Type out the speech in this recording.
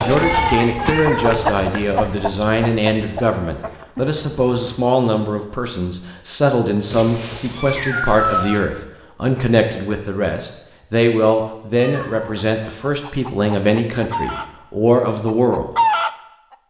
In order to gain a clear and just idea of the design and end of government, let us suppose a small number of persons settled in some sequestered part of the earth, unconnected with the rest. They will then represent the first peopling of any country, or of the world.